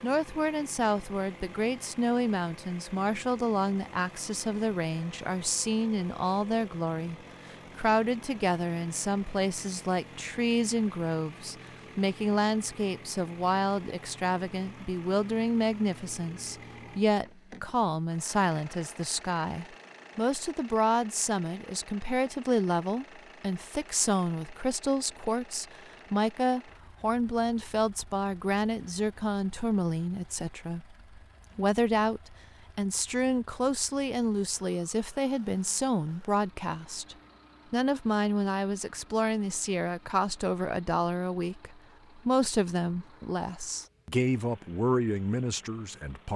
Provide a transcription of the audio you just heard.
Northward and southward, the great snowy mountains, marshaled along the axis of the range, are seen in all their glory, crowded together in some places like trees in groves, making landscapes of wild, extravagant, bewildering magnificence, yet calm and silent as the sky. Most of the broad summit is comparatively level and thick sown with crystals, quartz, mica, hornblende, feldspar, granite, zircon, tourmaline, etc., weathered out and strewn closely and loosely as if they had been sown broadcast. None of mine when I was exploring the Sierra cost over $1 a week. Most of them less. Gave up worrying ministers and